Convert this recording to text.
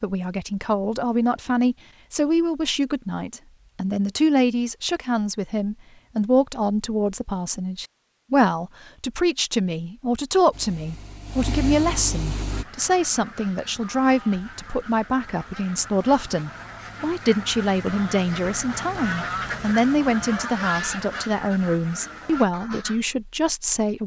But we are getting cold, are we not, Fanny? So we will wish you good night." And then the two ladies shook hands with him and walked on towards the parsonage. Well, to preach to me, or to talk to me, or to give me a lesson, to say something that shall drive me to put my back up against Lord Lufton. Why didn't she label him dangerous in time? And then they went into the house and up to their own rooms. Well, that you should just say a